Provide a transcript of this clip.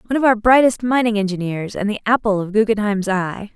one of our brightest mining engineers and the apple of Guggenheim's eye.